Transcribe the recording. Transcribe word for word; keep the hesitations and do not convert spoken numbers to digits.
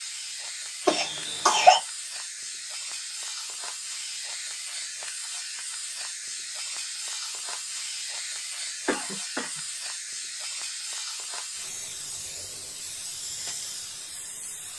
(no speech)